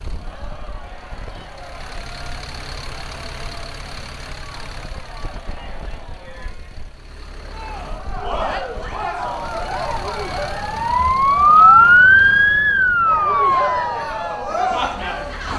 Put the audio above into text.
(no speech)